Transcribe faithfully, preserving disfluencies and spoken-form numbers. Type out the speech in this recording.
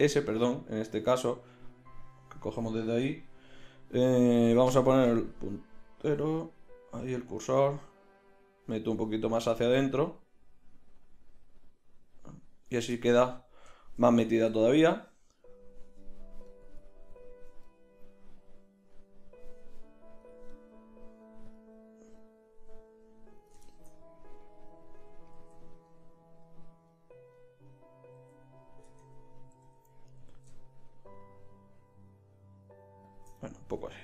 S, perdón, en este caso, que cogemos desde ahí, eh, vamos a poner el puntero, ahí el cursor, meto un poquito más hacia adentro, y así queda más metida todavía. Bueno, un poco así.